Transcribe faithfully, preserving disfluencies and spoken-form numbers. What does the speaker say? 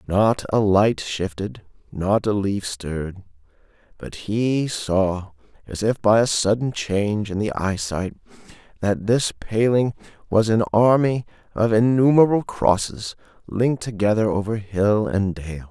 Not a light shifted, not a leaf stirred, but he saw, as if by a sudden change in the eyesight, that this paling was an army of innumerable crosses linked together over hill and dale.